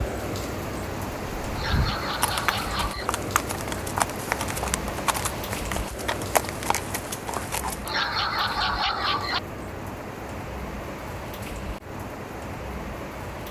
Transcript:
(no speech)